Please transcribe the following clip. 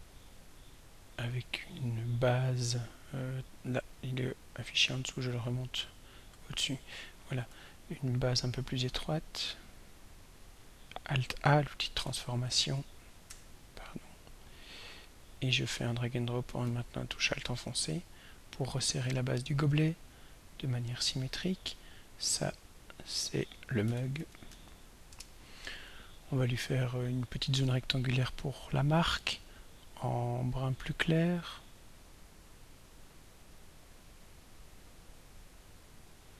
avec une base. Là, il est affiché en dessous, je le remonte au-dessus. Voilà, une base un peu plus étroite. Alt A, l'outil de transformation. Pardon. Et je fais un drag and drop en maintenant touche Alt enfoncé pour resserrer la base du gobelet de manière symétrique. Ça, c'est le mug. On va lui faire une petite zone rectangulaire pour la marque en brun plus clair.